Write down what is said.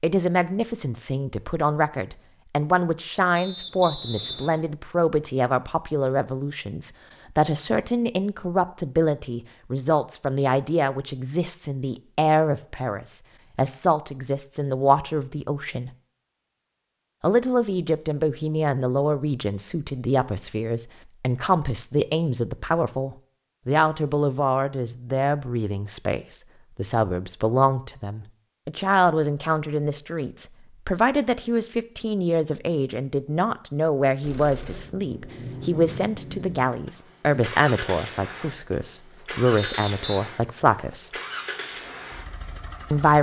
It is a magnificent thing to put on record, and one which shines forth in the splendid probity of our popular revolutions, that a certain incorruptibility results from the idea which exists in the air of Paris, as salt exists in the water of the ocean. A little of Egypt and Bohemia and the lower regions suited the upper spheres, encompassed the aims of the powerful. The outer boulevard is their breathing space. The suburbs belong to them. A child was encountered in the streets. Provided that he was 15 years of age and did not know where he was to sleep, he was sent to the galleys. Urbis amator like Fuscus, Ruris amator like Flaccus.